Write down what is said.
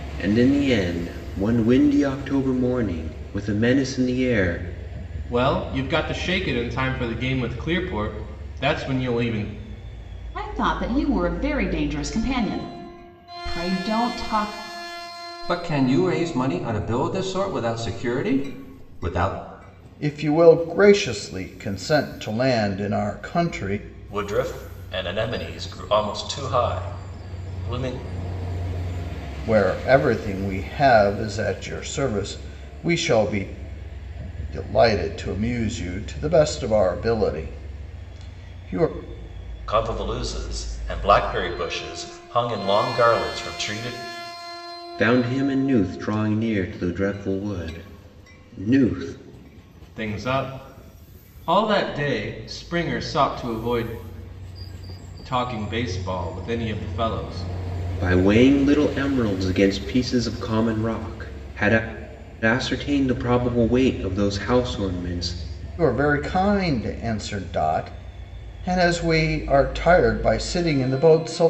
And in the end, one windy October morning, with a menace in the air. Well, you've got to shake it in time for the game with Clearport. That's when you'll even... I thought that you were a very dangerous companion. Pray don't talk... But can you raise money on a bill of this sort without security? Without... If you will graciously consent to land in our country... Woodruff and anemones grew almost too high, blooming... Where everything we have is at your service, we shall be delighted to amuse you to the best of our ability. Your convolvuluses and blackberry bushes hung in long garlands from tree to... Found him and Knuth drawing near to the dreadful wood. Knuth. Things up. All that day, Springer sought to avoid talking baseball with any of the fellows. By weighing little emeralds against pieces of common rock, had ascertained the probable weight of those house ornaments. You are very kind, answered Dot, and as we are tired by sitting in the boat so